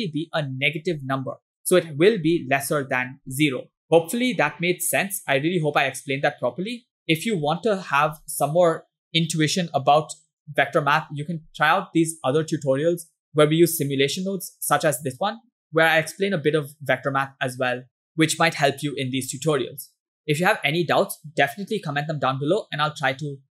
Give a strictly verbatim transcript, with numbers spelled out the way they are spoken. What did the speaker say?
be a negative number. So it will be lesser than zero. Hopefully that made sense. I really hope I explained that properly. If you want to have some more intuition about vector math, you can try out these other tutorials where we use simulation nodes such as this one, where I explain a bit of vector math as well, which might help you in these tutorials. If you have any doubts, definitely comment them down below and I'll try to